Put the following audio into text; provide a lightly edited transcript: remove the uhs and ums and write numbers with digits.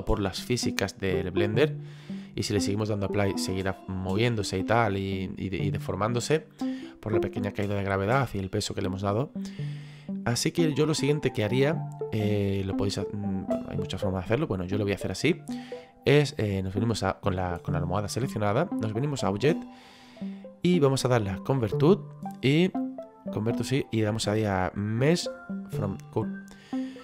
por las físicas del Blender. Y si le seguimos dando Apply, seguirá moviéndose y tal, y deformándose por la pequeña caída de gravedad y el peso que le hemos dado. Así que yo lo siguiente que haría, lo podéis, bueno, hay muchas formas de hacerlo, bueno, yo lo voy a hacer así, es, nos venimos con la almohada seleccionada, nos venimos a Object y vamos a darle a Convert to y vamos ahí a Mesh from Curve.